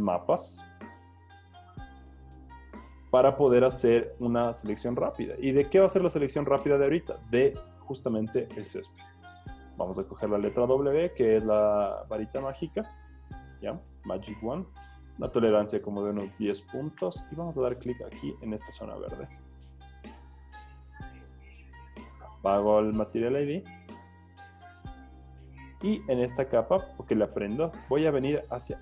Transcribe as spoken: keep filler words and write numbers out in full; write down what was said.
mapas para poder hacer una selección rápida. ¿Y de qué va a ser la selección rápida de ahorita? De justamente el césped. Vamos a coger la letra W, que es la varita mágica, ¿ya? Magic One. Una tolerancia como de unos diez puntos. Y vamos a dar clic aquí en esta zona verde. Apago el Material I D. Y en esta capa, porque la prendo, voy a venir hacia